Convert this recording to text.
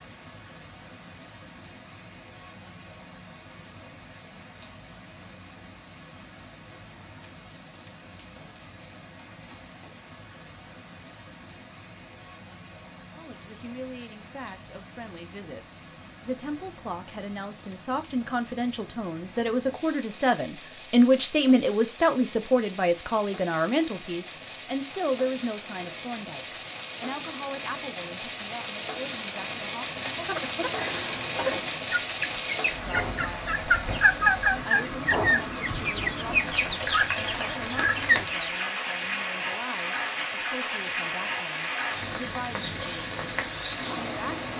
The humiliating fact of friendly visits. The temple clock had announced in soft and confidential tones that it was 7:15, in which statement it was stoutly supported by its colleague on our mantelpiece, and still there was no sign of Thorndyke. An alcoholic apple woman picked me up and escorted me back to the hospital. Goodbye, Mr.